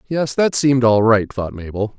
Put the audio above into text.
Yes, that seemed all right, thought Mabel.